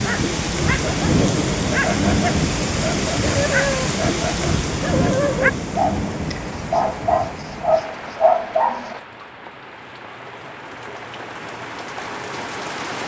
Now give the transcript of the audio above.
(no speech)